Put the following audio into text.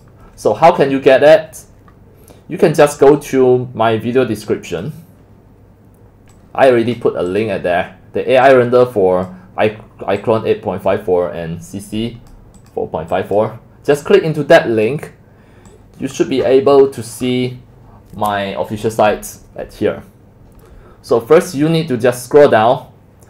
So how can you get that? You can just go to my video description. I already put a link at there. The AI render for iClone 8.54 and CC 4.54. Just click into that link. You should be able to see my official site at here. So first you need to just scroll down